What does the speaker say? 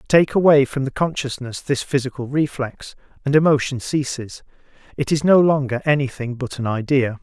Take away from the consciousness this physical reflex, and emotion ceases. It is no longer anything but an idea.